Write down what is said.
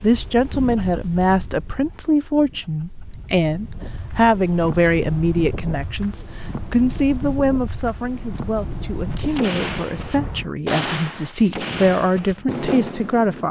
This gentleman had amassed a princely fortune, and, having no very immediate connections, conceived the whim of suffering his wealth to accumulate for a century after his decease. There are different tastes to gratify.